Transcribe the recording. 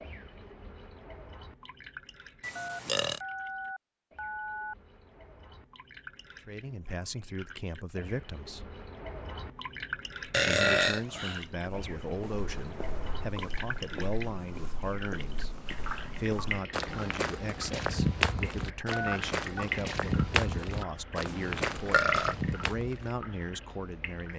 trading and passing through the camp of their victims. When he returns from his battles with Old Ocean, having a pocket well lined with hard earnings, fails not to plunge into excess with the determination to make up for the pleasure lost by years of toil. The brave mountaineers courted Merry